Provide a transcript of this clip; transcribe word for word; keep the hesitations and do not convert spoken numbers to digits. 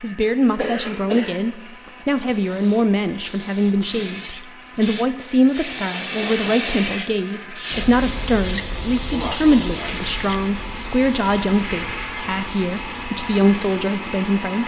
His beard and mustache had grown again, now heavier and more mannish from having been shaved, and the white seam of a scar over the right temple gave, if not a stern, at least a determined look to the strong, square-jawed young face, half-year, which the young soldier had spent in France.